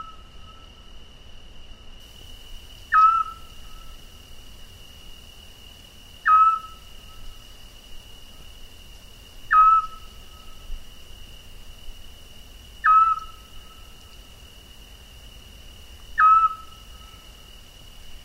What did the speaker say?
(no speech)